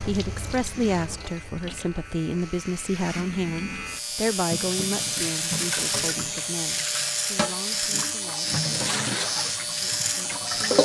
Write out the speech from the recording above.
He had expressly asked her for her sympathy in the business he had on hand, thereby going much beyond his usual coldness of manner. He longed for his life.